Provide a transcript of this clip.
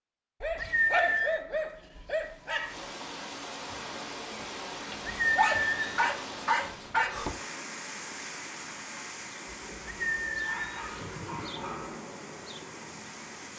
(no speech)